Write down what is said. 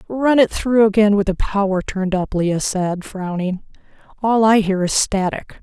Run it through again with the power turned up, Leah said, frowning. All I hear is static.